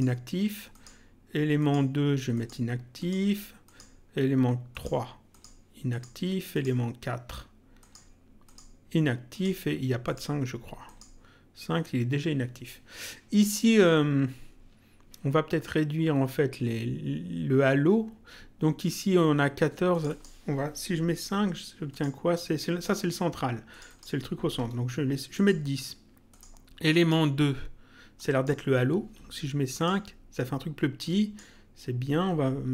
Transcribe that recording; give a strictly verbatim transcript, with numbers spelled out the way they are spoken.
inactif. Élément deux, je vais mettre inactif. Élément trois, inactif. Élément quatre, inactif. Et il n'y a pas de cinq, je crois. cinq, il est déjà inactif. Ici, euh, on va peut-être réduire en fait les, le halo. Donc ici, on a quatorze. On va, si je mets cinq, j'obtiens quoi? c'est, c'est, Ça, c'est le central. C'est le truc au centre. Donc je vais, je vais mettre dix. Élément deux, ça a l'air d'être le halo. Donc si je mets cinq, ça fait un truc plus petit. C'est bien. On va